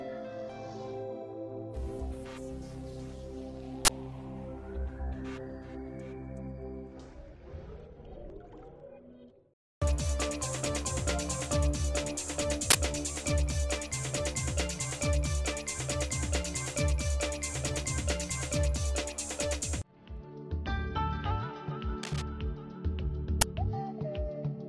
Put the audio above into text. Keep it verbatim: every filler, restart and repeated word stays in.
(no speech)